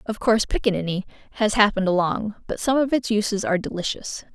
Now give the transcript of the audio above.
Of course, pickaninny has happened along, but some of its uses are delicious.